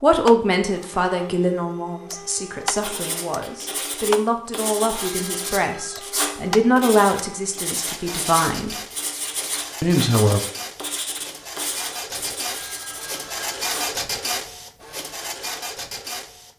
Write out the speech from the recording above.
What augmented Father Gillenormand's secret suffering was that he locked it all up within his breast and did not allow its existence to be defined. James, however,